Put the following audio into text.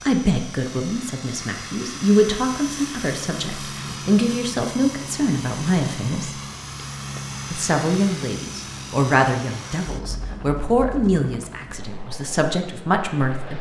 "I beg, good woman," said Miss Matthews, "you would talk on some other subject, and give yourself no concern about my affairs." The several young ladies, or rather young devils, where poor Amelia's accident was the subject of much mirth and